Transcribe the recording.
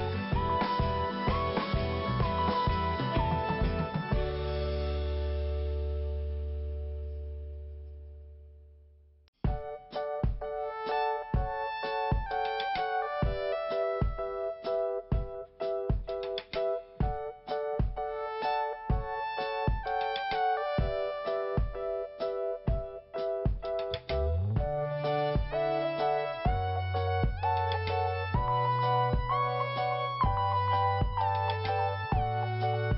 (no speech)